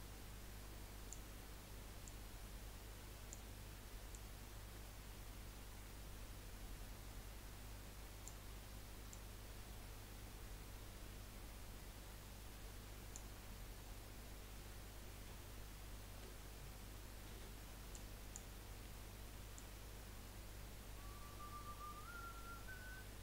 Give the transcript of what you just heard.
(no speech)